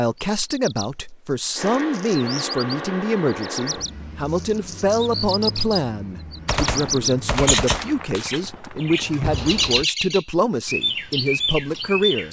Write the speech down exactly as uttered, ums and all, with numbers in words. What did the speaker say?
While casting about for some means for meeting the emergency, Hamilton fell upon a plan, which represents one of the few cases in which he had recourse to diplomacy in his public career.